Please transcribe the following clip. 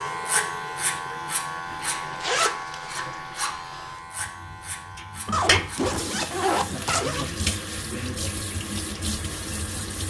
(no speech)